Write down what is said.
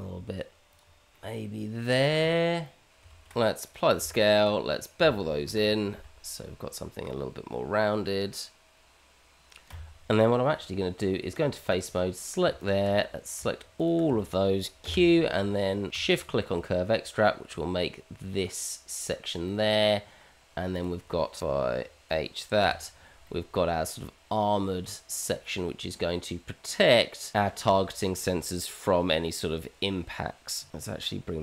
A little bit, maybe there. Let's apply the scale. Let's bevel those in. So we've got something a little bit more rounded. And then what I'm actually going to do is go into face mode, select there, let's select all of those, Q, and then shift click on curve extract, which will make this section there. And then we've got by H that. We've got our sort of armored section, which is going to protect our targeting sensors from any sort of impacts. Let's actually bring